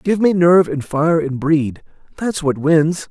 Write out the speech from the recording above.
Give me nerve and fire and breed. That's what wins.